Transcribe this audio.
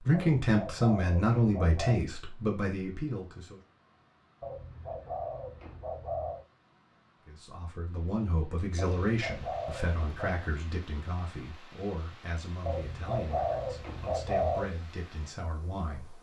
Drinking tempts some men not only by taste, but by the appeal to social. It's offered the one hope of exhilaration, fed on crackers dipped in coffee, or, as among the Italian immigrants, on stale bread dipped in sour wine.